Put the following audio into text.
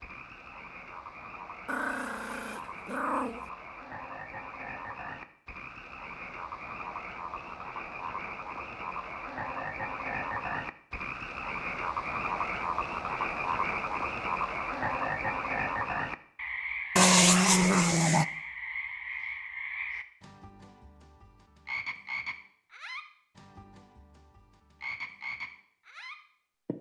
(no speech)